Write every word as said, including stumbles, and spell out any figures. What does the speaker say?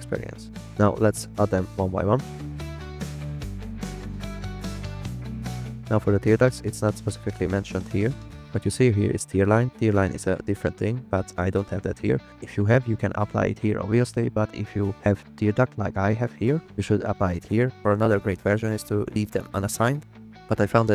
experience. Now let's add them one by one. Now for the tier tags, it's not specifically mentioned here. What you see here is tier line. Tier line is a different thing, but I don't have that here. If you have, you can apply it here obviously, but if you have tier tag like I have here, you should apply it here. Or another great version is to leave them unassigned. But I found that